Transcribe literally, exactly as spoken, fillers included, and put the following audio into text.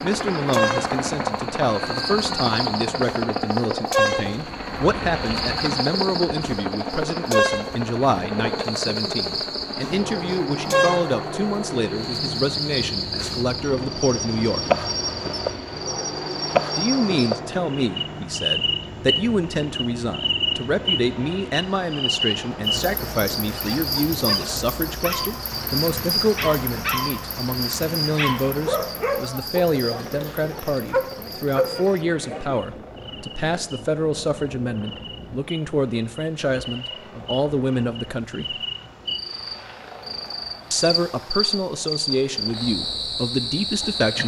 Mister Malone has consented to tell for the first time in this record of the militant campaign what happened at his memorable interview with President Wilson in July nineteen seventeen, an interview which he followed up two months later with his resignation as collector of the Port of New York. "Do you mean to tell me," he said, "that you intend to resign, to repudiate me and my administration and sacrifice me for your views on the suffrage question?" The most difficult argument to meet among the seven million voters was the failure of the Democratic Party, throughout four years of power, to pass the federal suffrage amendment looking toward the enfranchisement of all the women of the country. Sever a personal association with you of the deepest affection